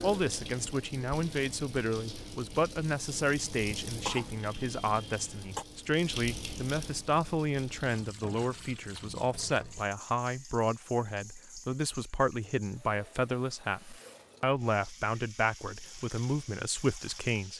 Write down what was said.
All this, against which he now inveighed so bitterly, was but a necessary stage in the shaping of his odd destiny. Strangely, the Mephistophelian trend of the lower features was offset by a high, broad forehead, though this was partly hidden by a featherless hat. A wild laugh bounded backward with a movement as swift as Cain's.